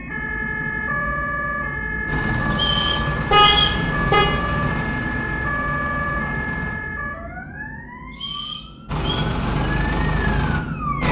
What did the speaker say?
(no speech)